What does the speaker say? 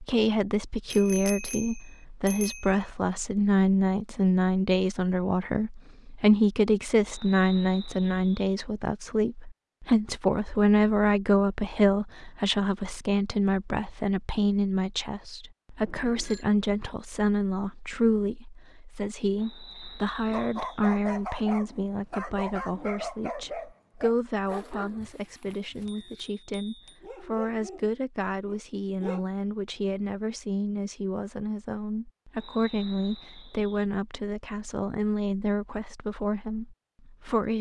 Kay had this peculiarity, that his breath lasted 9 nights and 9 days underwater, and he could exist 9 nights and 9 days without sleep. Henceforth, whenever I go up a hill, I shall have a scant in my breath and a pain in my chest. Accursed ungentle son-in-law, truly, says he, the hired iron pains me like the bite of a horse-leech. Go thou upon this expedition with the chieftain, for as good a guide was he in a land which he had never seen as he was in his own. Accordingly, they went up to the castle and laid their request before him. For it